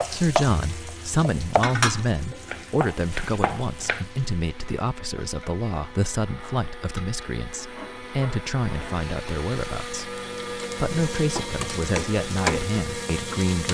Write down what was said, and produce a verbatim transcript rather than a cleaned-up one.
Sir John, summoning all his men, ordered them to go at once and intimate to the officers of the law the sudden flight of the miscreants, and to try and find out their whereabouts. But no trace of them was as yet nigh at hand. Eight green